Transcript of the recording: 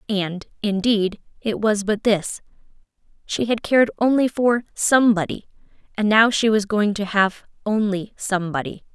And, indeed, it was but this. She had cared only for somebody, and now she was going to have only somebody.